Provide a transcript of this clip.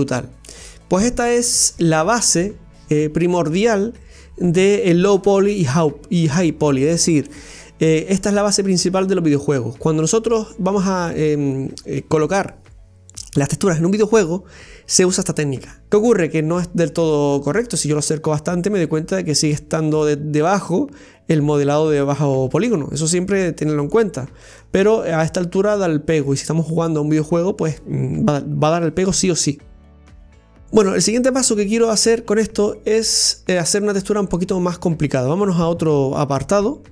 Pues esta es la base primordial de low poly y high poly, es decir, esta es la base principal de los videojuegos. Cuando nosotros vamos a colocar las texturas en un videojuego, se usa esta técnica. ¿Qué ocurre? Que no es del todo correcto. Si yo lo acerco bastante, me doy cuenta de que sigue estando debajo el modelado de bajo polígono. Eso siempre tenerlo en cuenta. Pero a esta altura da el pego, y si estamos jugando a un videojuego, pues va a dar el pego sí o sí. Bueno, el siguiente paso que quiero hacer con esto es hacer una textura un poquito más complicada. Vámonos a otro apartado.